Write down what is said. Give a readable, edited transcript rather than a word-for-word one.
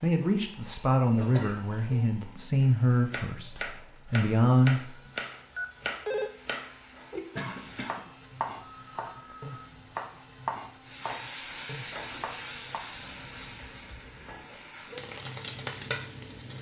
They had reached the spot on the river where he had seen her first, and beyond,